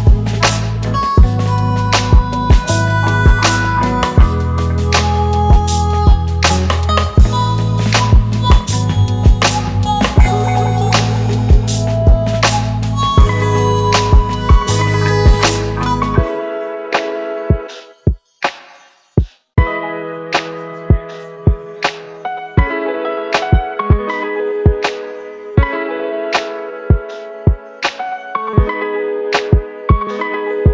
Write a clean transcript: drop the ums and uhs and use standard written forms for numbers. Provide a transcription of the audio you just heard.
(no speech)